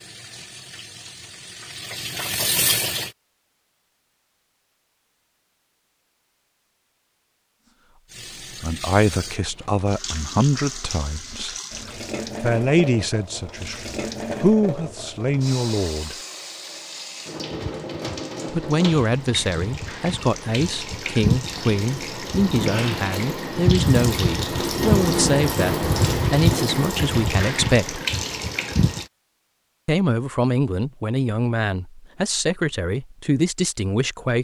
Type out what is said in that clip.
And either kissed other 100 times. Fair lady, said Sir Tristram, who hath slain your lord? But when your adversary has got ace, king, queen in his own hand, there is no we. No one save that, and it's as much as we can expect. Came over from England when a young man, as secretary to this distinguished quake.